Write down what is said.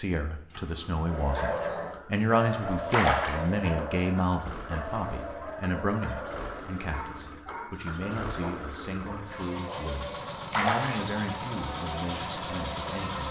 Sierra to the snowy Wasatch, and your eyes will be filled with many a gay malva and poppy and abronia and cactus, which you may not see a single true wood, and only a very few of the nation's plants, if anything,